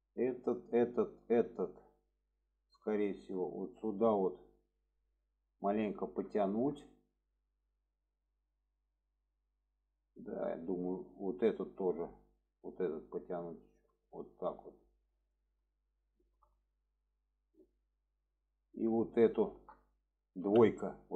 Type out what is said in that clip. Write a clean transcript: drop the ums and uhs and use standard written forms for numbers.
этот, скорее всего, вот сюда вот маленько потянуть. Да, я думаю, вот этот тоже, вот этот потянуть вот так вот. И вот эту двойка.